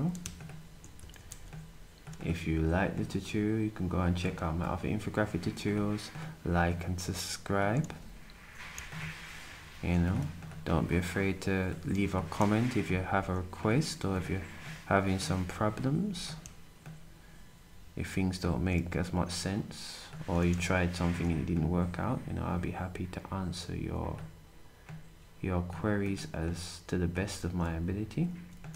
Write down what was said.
If you like the tutorial, you can go and check out my other infographic tutorials, like and subscribe. Don't be afraid to leave a comment if you have a request or if you're having some problems, if things don't make as much sense or you tried something and it didn't work out. I'll be happy to answer your queries as to the best of my ability.